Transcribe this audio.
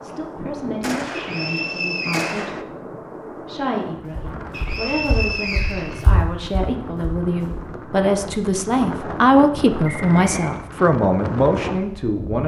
Stop pressing Shy Ibrahim, whatever is in the curse, I will share equally with you. But as to the slave, I will keep her for myself. For a moment, motioning to one